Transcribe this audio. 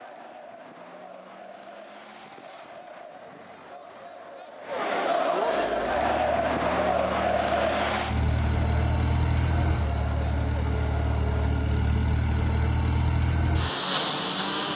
(no speech)